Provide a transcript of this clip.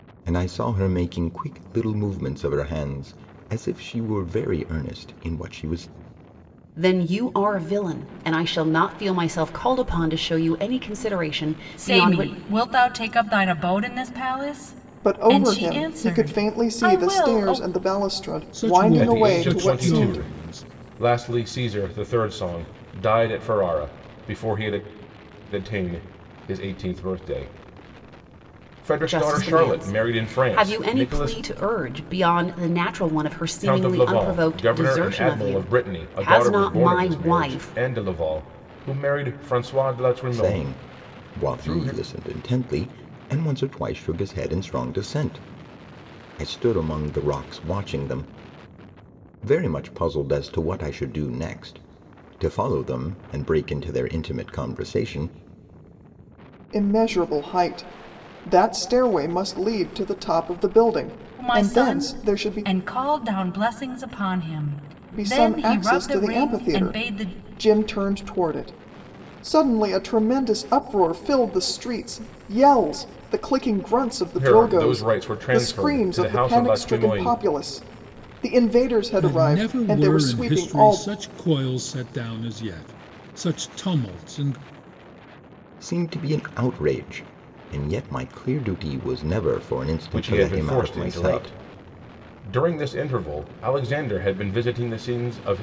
and I saw her making quick little movements of her hands as if she were very earnest in what she was. Then you are a villain, and I shall not feel myself called upon to show you any consideration. Say me, wilt thou take up thine abode in this palace? But over him answered, he could faintly see the stairs and the balustrade winding away to what seemed. Lastly, Caesar, the third song, died at Ferrara before he had attained his 18th birthday. Frederick's daughter Charlotte married in France. Have you any plea to urge beyond the natural one of her seemingly unprovoked desertion of you? Of Brittany, a Has not my wife and de Laval, who married Francois de la Trémouille, saying, while he listened intently, and once or twice shook his head in strong dissent. I stood among the rocks watching them, very much puzzled as to what I should do next. To follow them and break into their intimate conversation. Immeasurable height. That stairway must lead to the top of the building, and thence there should be and called down blessings upon him. Be some access to the amphitheater. Jim turned toward it. Suddenly a tremendous uproar filled the streets. Yells, the clicking grunts of the Drogos, the screams of the panic-stricken populace. The invaders had arrived, and they were sweeping all. Such coils set down as yet, such tumults and seemed to be an outrage. And yet my clear duty was never for an instant to let him out of my sight. During this interval, Alexander had been visiting the scenes of